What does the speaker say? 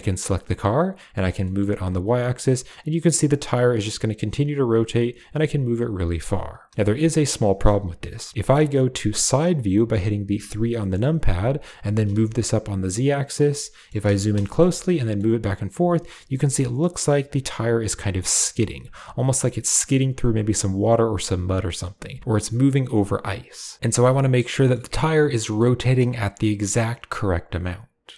I can select the car and I can move it on the y-axis, and you can see the tire is just going to continue to rotate and I can move it really far. Now there is a small problem with this. If I go to side view by hitting the 3 on the numpad and then move this up on the z-axis, if I zoom in closely and then move it back and forth, you can see it looks like the tire is kind of skidding, almost like it's skidding through maybe some water or some mud or something, or it's moving over ice. And so I want to make sure that the tire is rotating at the exact correct amount.